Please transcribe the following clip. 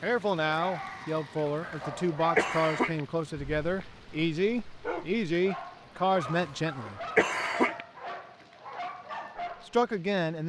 Careful now, yelled Fuller as the two box cars came closer together. Easy, easy. Cars met gently. Struck again, and